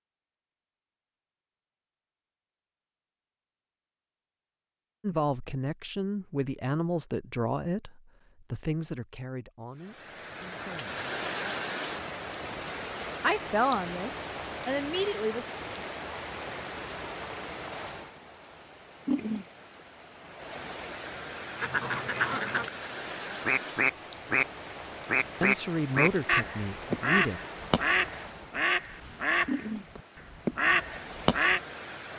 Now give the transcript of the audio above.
Involve connection with the animals that draw it, the things that are carried on it, and so on. I fell on this, and immediately this... sensory motor technique of reading.